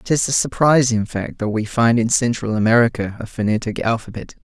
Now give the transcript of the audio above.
It is a surprising fact that we find in Central America a phonetic alphabet.